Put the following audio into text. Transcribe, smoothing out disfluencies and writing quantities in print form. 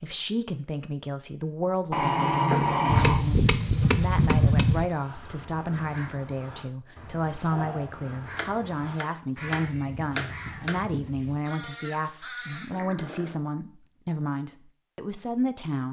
If she can think me guilty, the world will think me guilty. It's more evident. And that night I went right off to stop in hiding for a day or two, till I saw my way clear. Hallijohn had asked me to lend him my gun, and that evening when I went to see someone, never mind. It was said in the town